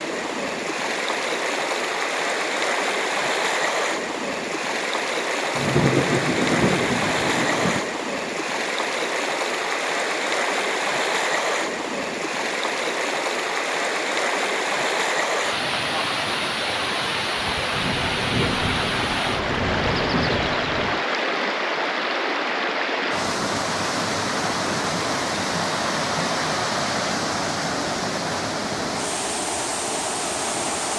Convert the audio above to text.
(no speech)